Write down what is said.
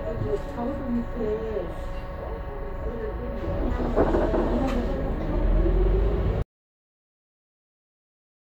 (no speech)